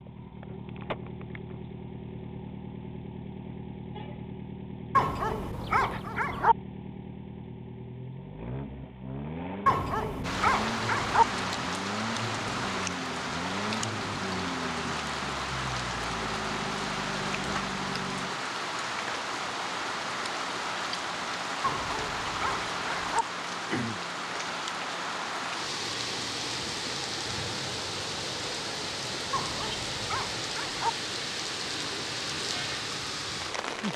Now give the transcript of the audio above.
(no speech)